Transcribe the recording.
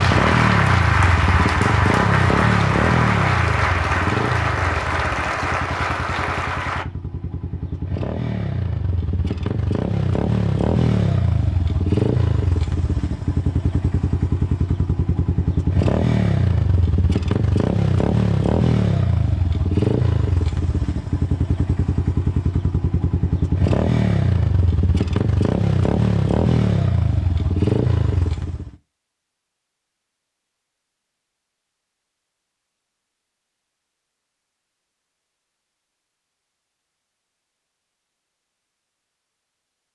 (no speech)